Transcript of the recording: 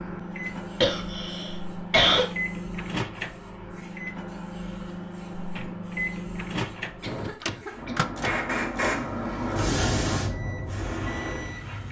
(no speech)